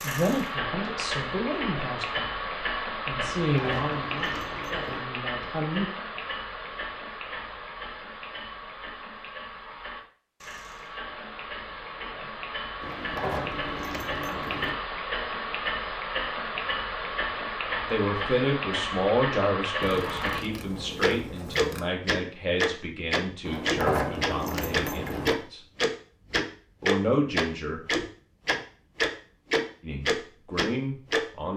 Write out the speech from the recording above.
Then I can circle running past them and see why. They were fitted with small gyroscopes to keep them straight until magnetic heads began to exert a dominating influence. Or no ginger, eating green